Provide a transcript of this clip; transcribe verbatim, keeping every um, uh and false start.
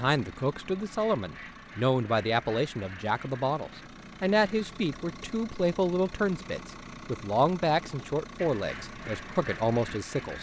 Behind the cook stood the cellarman, known by the appellation of Jack of the Bottles, and at his feet were two playful little turnspits, with long backs and short forelegs, as crooked almost as sickles.